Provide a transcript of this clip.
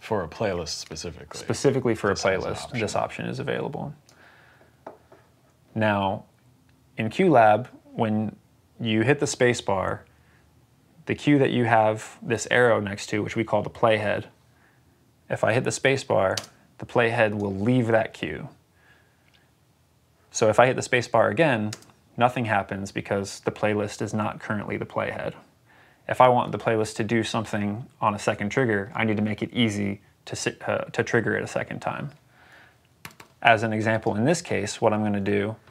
For a playlist specifically. Specifically for a playlist, this option is available. Now, in QLab, when you hit the space bar, the cue that you have this arrow next to, which we call the playhead, if I hit the space bar, the playhead will leave that cue. So if I hit the space bar again, nothing happens because the playlist is not currently the playhead. If I want the playlist to do something on a second trigger, I need to make it easy to trigger it a second time. As an example, in this case, what I'm going to do